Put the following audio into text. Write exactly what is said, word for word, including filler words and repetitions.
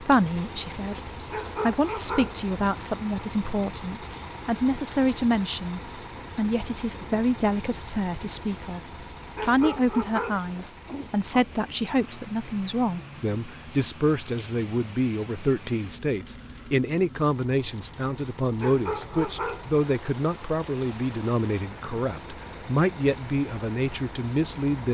"Bunny," she said, "I want to speak to you about something that is important and necessary to mention, and yet it is a very delicate affair to speak of." Fanny opened her eyes and said that she hoped that nothing was wrong. Them, dispersed as they would be over thirteen states, in any combinations founded upon motives which, though they could not properly be denominated corrupt, might yet be of a nature to mislead them